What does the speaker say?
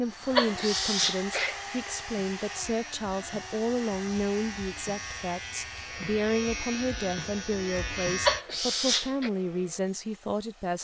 him fully into his confidence, he explained that Sir Charles had all along known the exact facts bearing upon her death and burial place, but for family reasons he thought it best